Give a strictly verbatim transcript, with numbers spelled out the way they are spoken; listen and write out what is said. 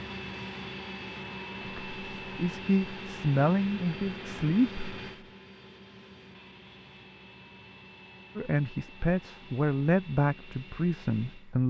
Is he smelling in his sleep? And his pets were led back to prison and